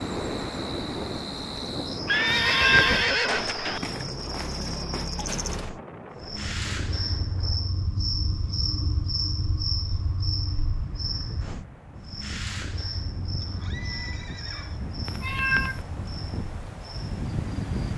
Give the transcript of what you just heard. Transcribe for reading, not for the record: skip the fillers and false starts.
(no speech)